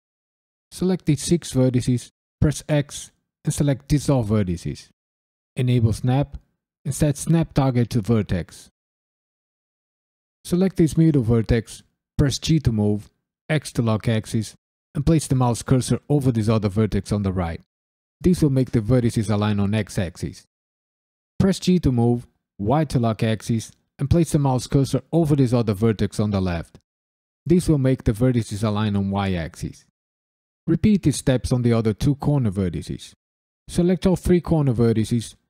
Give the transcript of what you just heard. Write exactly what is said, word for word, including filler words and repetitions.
Select the six vertices, press X and select Dissolve Vertices. Enable Snap and set Snap Target to Vertex. Select this middle vertex, press G to move, X to lock axis, and place the mouse cursor over this other vertex on the right. This will make the vertices align on X-axis. Press G to move, Y to lock axis, and place the mouse cursor over this other vertex on the left. This will make the vertices align on Y-axis. Repeat these steps on the other two corner vertices. Select all three corner vertices,